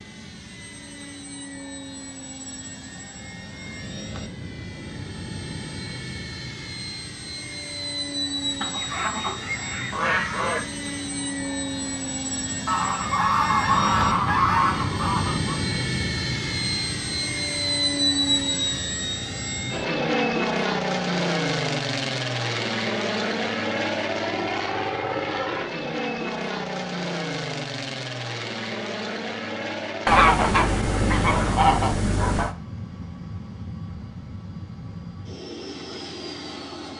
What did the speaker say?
(no speech)